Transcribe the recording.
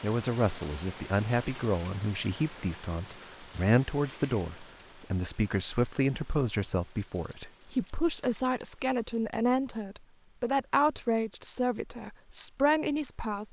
There was a rustle, as if the unhappy girl on whom she heaped these taunts ran towards the door, and the speaker swiftly interposed herself before it. He pushed aside a skeleton and entered, but that outraged servitor sprang in his path